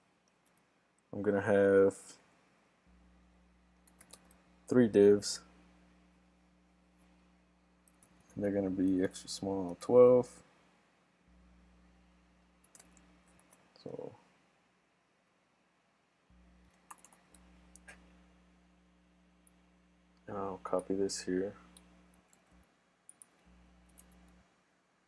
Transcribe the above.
I'm going to have 3 divs. And they're going to be extra small 12. So and I'll copy this here.